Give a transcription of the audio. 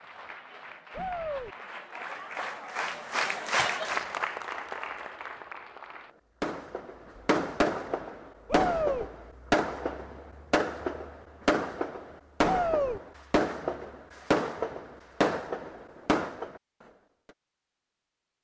(no speech)